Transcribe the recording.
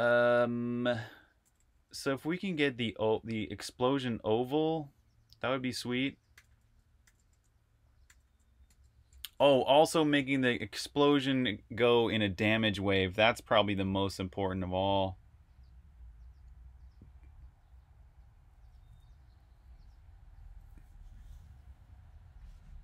So if we can get the explosion oval, that would be sweet. Oh, also making the explosion go in a damage wave. That's probably the most important of all.